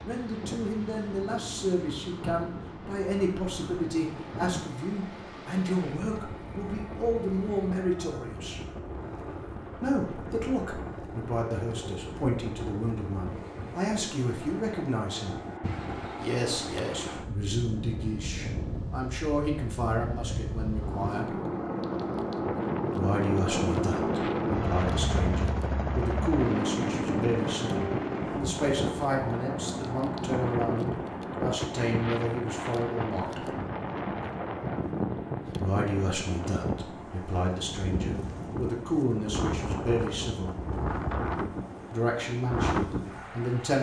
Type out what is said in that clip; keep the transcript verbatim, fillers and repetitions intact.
Render to him then the last service you can, by any possibility, ask of you, and your work will be all the more meritorious. No, but look, replied the hostess, pointing to the wounded man. I ask you if you recognize him. Yes, yes, resumed De Guiche. I'm sure he can fire a musket when required. Why do you ask me that? Replied the stranger, with a coolness which was very sudden. In the space of five minutes, the monk turned round to ascertain whether he was followed or not. Why do you ask me that? Replied the stranger, with a coolness which was very civil. Direction mentioned, and in ten